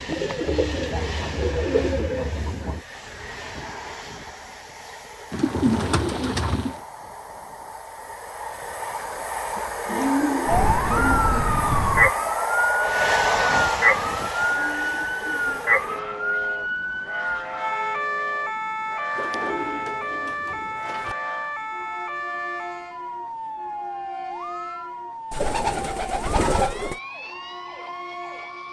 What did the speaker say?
(no speech)